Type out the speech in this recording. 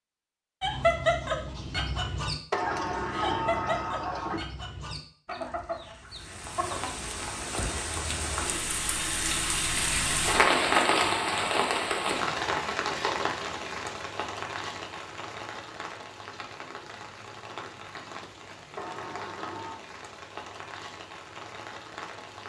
(no speech)